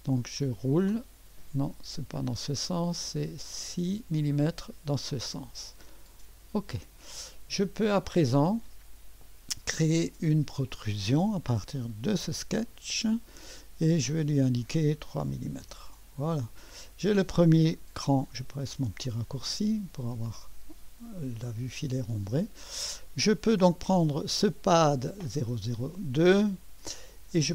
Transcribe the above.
Donc je roule, non, c'est pas dans ce sens, c'est 6 mm dans ce sens. Ok, je peux à présent créer une protrusion à partir de ce sketch et je vais lui indiquer 3 mm. Voilà, j'ai le premier cran, je presse mon petit raccourci pour avoir la vue filaire ombrée. Je peux donc prendre ce pad 002 et je